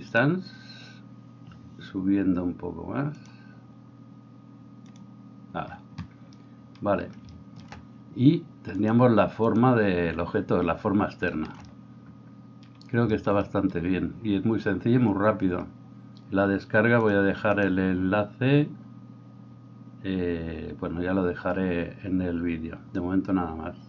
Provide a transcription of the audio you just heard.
Distance, subiendo un poco más. Nada. Vale. Y tendríamos la forma del objeto, la forma externa. Creo que está bastante bien y es muy sencillo y muy rápido. La descarga voy a dejar el enlace, bueno, ya lo dejaré en el vídeo. De momento nada más.